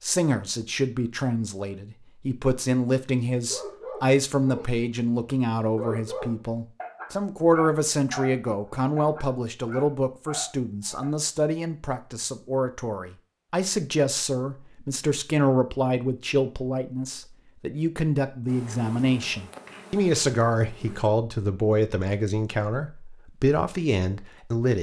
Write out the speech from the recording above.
Singers, it should be translated. He puts in, lifting his eyes from the page and looking out over his people. Some quarter of a century ago, Conwell published a little book for students on the study and practice of oratory. I suggest, sir, Mr. Skinner replied with chill politeness, that you conduct the examination. Give me a cigar, he called to the boy at the magazine counter, bit off the end, and lit it.